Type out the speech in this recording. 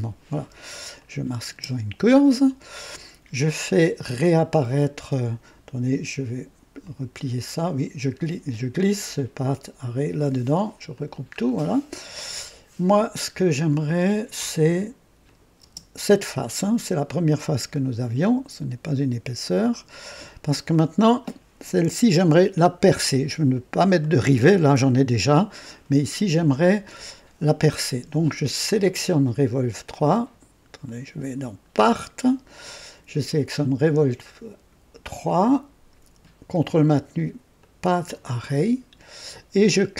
Bon, voilà. Je masque join curves. Je fais réapparaître... attendez, je vais replier ça. Oui, je glisse path array là-dedans. Je regroupe tout, voilà. Moi, ce que j'aimerais, c'est cette face. Hein. C'est la première face que nous avions. Ce n'est pas une épaisseur. Parce que maintenant, celle-ci, j'aimerais la percer. Je ne veux pas mettre de rivet. Là, j'en ai déjà. Mais ici, j'aimerais la percer. Donc, je sélectionne Revolve 3. Attendez, je vais dans Part. Je sélectionne Revolve 3. Contrôle maintenu, Path Array. Et je